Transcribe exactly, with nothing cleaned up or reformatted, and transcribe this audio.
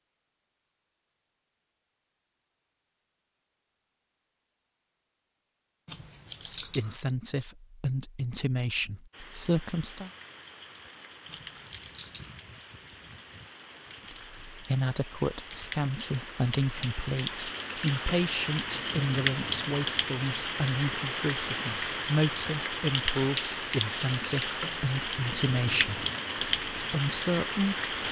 Incentive and intimation. Circumstance. Inadequate, scanty and incomplete. Impatience, indolence, wastefulness and inconclusiveness. Motive, impulse, incentive and intimation. Uncertain,